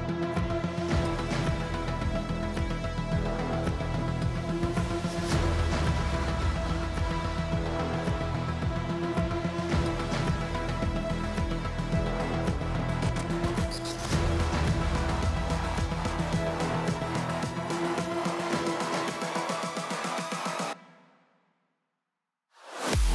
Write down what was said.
(no speech)